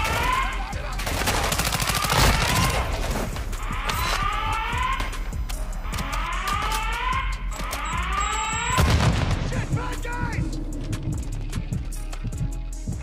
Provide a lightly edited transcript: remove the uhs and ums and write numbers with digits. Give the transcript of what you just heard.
(no speech)